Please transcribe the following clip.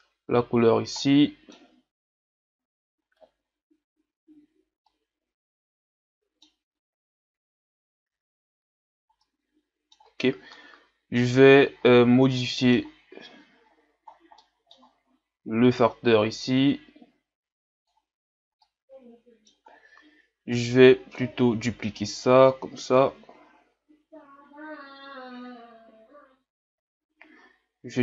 la couleur ici. Ok, je vais modifier le facteur ici. Je vais plutôt dupliquer ça comme ça.